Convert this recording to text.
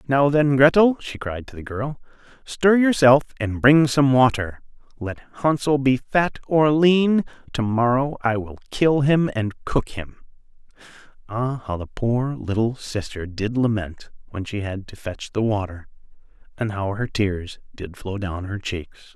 "Now then, Gretel," she cried to the girl, "stir yourself and bring some water. Let Hansel be fat or lean, tomorrow I will kill him and cook him." Ah, how the poor little sister did lament when she had to fetch the water, and how her tears did flow down her cheeks.